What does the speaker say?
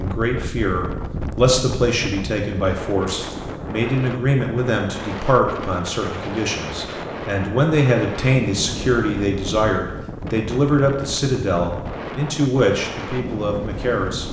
great fear, lest the place should be taken by force, made an agreement with them to depart upon certain conditions. And when they had obtained the security they desired, they delivered up the citadel, into which the people of Machaerus